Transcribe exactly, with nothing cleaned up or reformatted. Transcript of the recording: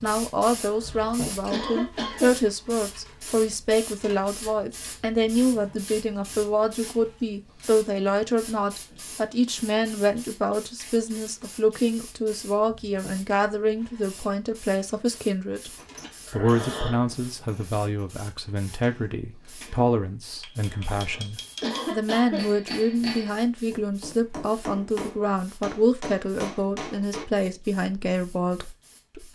Now all those round about him heard his words, for he spake with a loud voice, and they knew what the bidding of the warduke would be, though they loitered not, but each man went about his business of looking to his war gear and gathering to the appointed place of his kindred. The words it pronounces have the value of acts of integrity, tolerance, and compassion. The man who had ridden behind Wiglund slipped off onto the ground, but Wolfkettel abode in his place behind Geirbald.